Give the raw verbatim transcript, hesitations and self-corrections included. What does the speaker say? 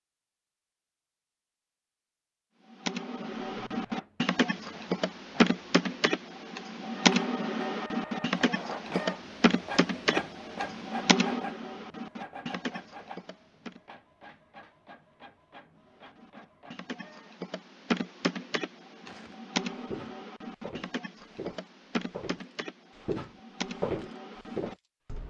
(no speech)